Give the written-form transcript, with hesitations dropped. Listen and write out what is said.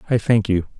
I thank you.